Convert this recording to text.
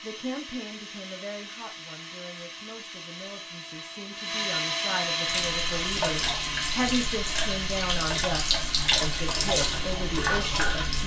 The campaign became a very hot one during which most of the militancy seemed to be on the side of the political leaders. Heavy fists came down on desks and the pit over the issue of